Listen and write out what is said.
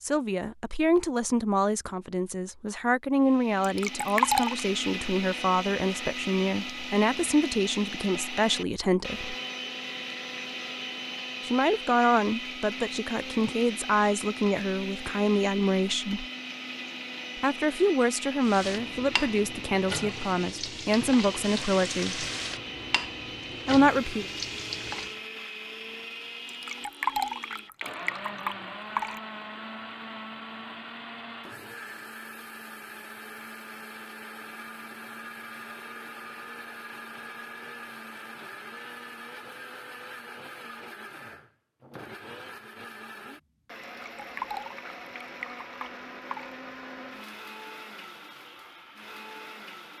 Sylvia, appearing to listen to Molly's confidences, was hearkening in reality to all this conversation between her father and the spectroneer, and at this invitation she became especially attentive. She might have gone on, but that she caught Kincaid's eyes looking at her with kindly admiration. After a few words to her mother, Philip produced the candles he had promised, and some books and a quill or two. I will not repeat it.